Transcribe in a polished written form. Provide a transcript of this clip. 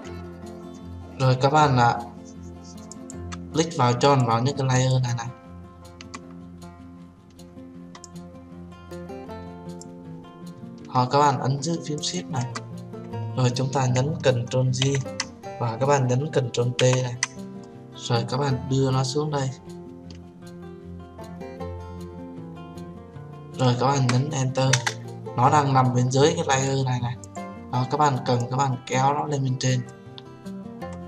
Rồi các bạn click vào tròn vào những cái layer này. Hoặc các bạn ấn giữ phím shift này. Rồi chúng ta nhấn Ctrl G và các bạn nhấn Ctrl T này. Rồi các bạn đưa nó xuống đây. Rồi các bạn nhấn Enter. Nó đang nằm bên dưới cái layer này này. Đó, các bạn cần các bạn kéo nó lên bên trên.